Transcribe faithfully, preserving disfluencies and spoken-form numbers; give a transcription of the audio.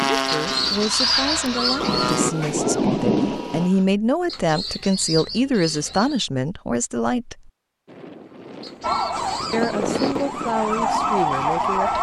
Dipper was surprised and delighted to see Missus Peabody, and he made no attempt to conceal either his astonishment or his delight. There a single flowery streamer making a